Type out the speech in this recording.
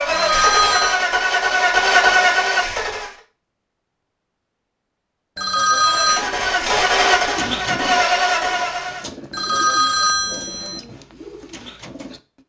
(no speech)